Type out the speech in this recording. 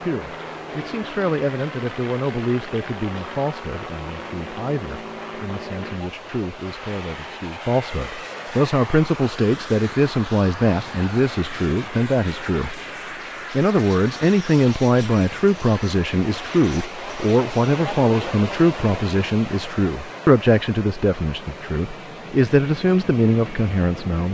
2. It seems fairly evident that if there were no beliefs, there could be no falsehood, and no truth either, in the sense in which truth is correlated to falsehood. Thus our principle states that if this implies that, and this is true, then that is true. In other words, anything implied by a true proposition is true, or whatever follows from a true proposition is true. Another objection to this definition of truth is that it assumes the meaning of coherence noun